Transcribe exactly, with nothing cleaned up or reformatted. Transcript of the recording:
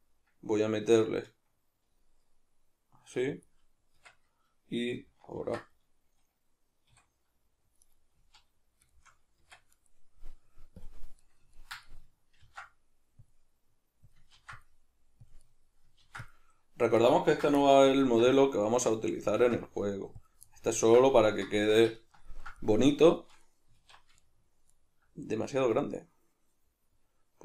voy a meterle así y ahora recordamos que este no va a ser el modelo que vamos a utilizar en el juego. Este es solo para que quede bonito. Demasiado grande.